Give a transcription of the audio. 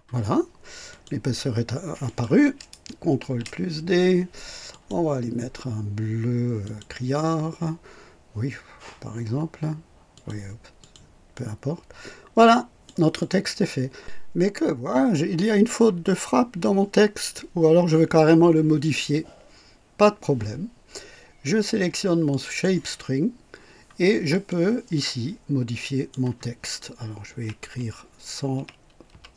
Voilà, l'épaisseur est apparue. CTRL plus D. On va aller mettre un bleu criard. Oui, par exemple. Oui, peu importe. Voilà, notre texte est fait. Mais que voilà, il y a une faute de frappe dans mon texte, ou alors je veux carrément le modifier. Pas de problème. Je sélectionne mon shape string et je peux ici modifier mon texte. Alors je vais écrire sans